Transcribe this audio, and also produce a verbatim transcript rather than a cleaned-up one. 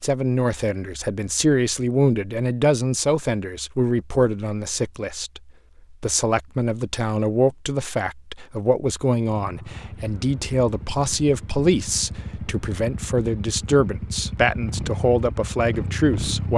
Seven North Enders had been seriously wounded, and a dozen South Enders were reported on the sick list. The selectmen of the town awoke to the fact of what was going on and detailed a posse of police to prevent further disturbance, batons to hold up a flag of truce,